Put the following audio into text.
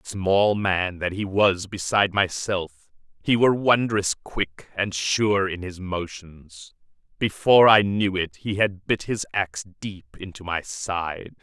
Small man that he was beside myself, he were wondrous quick and sure in his motions. Before I knew it, he had bit his axe deep into my side,